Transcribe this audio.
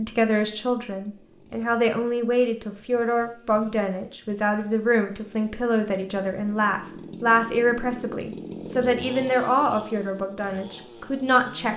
together as children, and how they only waited till Fyodor Bogdanitch was out of the room to fling pillows at each other and laugh irrepressibly, so that even their awe of Fyodor Bogdanitch could not check